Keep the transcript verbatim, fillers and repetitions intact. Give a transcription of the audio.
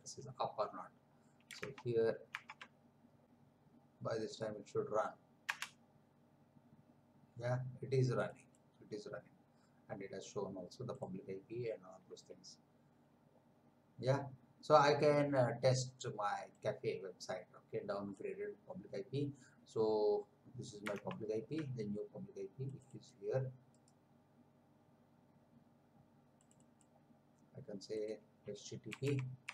This is the upper knot. So here by this time it should run. Yeah, it is running. It is running, and it has shown also the public I P and all those things. Yeah, so I can uh, test my cafe website. Okay, downgraded public I P. So this is my public I P, the new public I P which is here. I can say H T T P